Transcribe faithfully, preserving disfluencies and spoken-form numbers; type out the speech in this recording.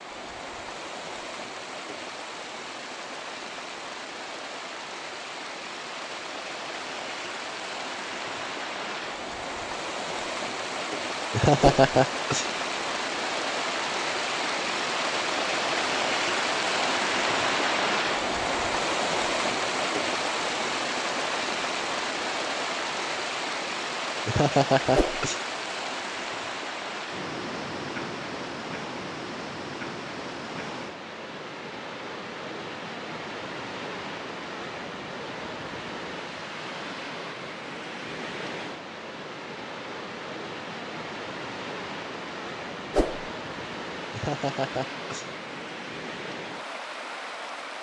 (no speech)